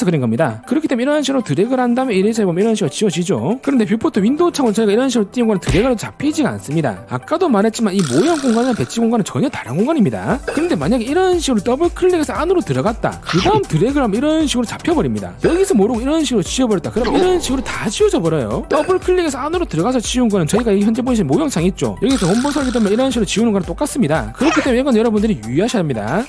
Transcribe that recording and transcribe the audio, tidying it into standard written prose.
그린 겁니다. 그렇기 때문에 이런 식으로 드래그를 한 다음에 이레이저 해보면 이런 식으로 지워지죠. 그런데 뷰포트 윈도우 창은 저희가 이런 식으로 띄운 거는 드래그로 잡히지가 않습니다. 아까도 말했지만 이 모형 공간이랑 배치 공간은 전혀 다른 공간입니다. 그런데 만약에 이런 식으로 더블 클릭해서 안으로 들어갔다, 그 다음 드래그를 하면 이런 식으로 잡혀버립니다. 여기서 모르고 이런 식으로 지워버렸다, 그럼 이런 식으로 다 지워져 버려요. 더블 클릭해서 안으로 들어가서 지운 거는 저희가 현재 보이시는 모형창 있죠, 여기서 원본 설계되면 이런 식으로 지우는 거랑 똑같습니다. 그렇기 때문에 이건 여러분들이 유의하셔야 합니다.